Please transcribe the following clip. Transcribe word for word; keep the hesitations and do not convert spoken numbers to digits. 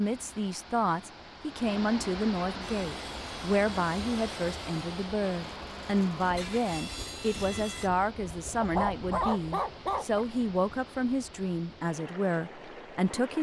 Amidst these thoughts, he came unto the north gate, whereby he had first entered the burg. And by then it was as dark as the summer night would be. So he woke up from his dream, as it were, and took his